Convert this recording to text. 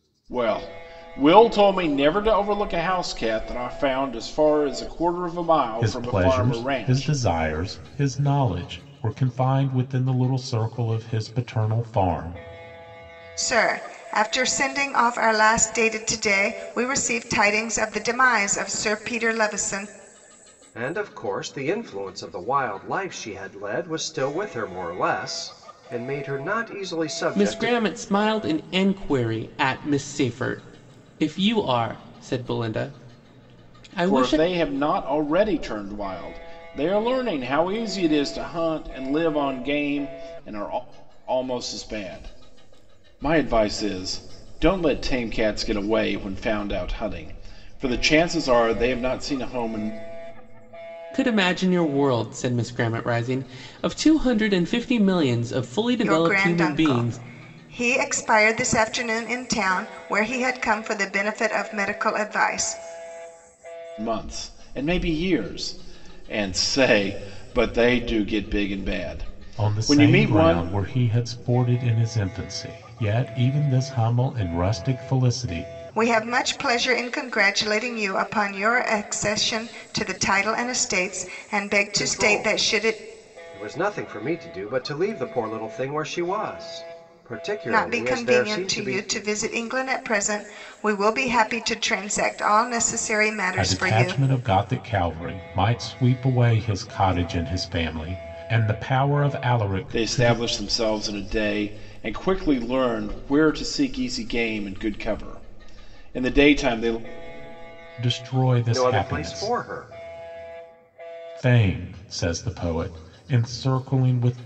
Well, Will told me never to overlook a house cat that I found as far as a quarter of a mile from a farm or ranch. His desires, his knowledge, were confined within the little circle of his paternal farm. Sir, after sending off our last dated today, we received tidings of the demise of Sir Peter Levison. And of course the influence of the wild life she had led was still with her more or less, and made her not easily subject Miss Grammont smiled in enquiry at Miss Seyffert. If you are, said Belinda, For if they have not already turned wild, they are learning how easy it is to hunt and live on game, and are almost as bad. My advice is, don't let tame cats get away when found out hunting, for the chances are they have not seen a home in... Could imagine your world, said Miss Grammont, rising, of 250 millions of fully developed human beings. He expired this afternoon in town, where he had come for the benefit of medical advice. Months, and maybe years, and but they do get big and bad. On the same ground where he had sported in his infancy, yet even this humble and rustic felicity. We have much pleasure in congratulating you upon your accession to the title and estates, and beg to state that should it... There was nothing for me to do but to leave the poor little thing where she was. Particularly not be convenient to you to visit England at present, we will be happy to transact all necessary matters for you. A detachment of Gothic cavalry might sweep away his cottage and his family, and the power of Alaric... They established themselves in a day, and quickly learned where to seek easy game and good cover. In the daytime, they destroy this happiness. No other place for her. Fame, says the poet, encircling with